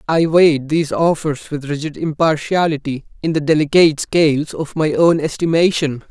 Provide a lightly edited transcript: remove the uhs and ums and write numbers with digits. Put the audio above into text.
I weighed these offers with rigid impartiality in the delicate scales of my own estimation.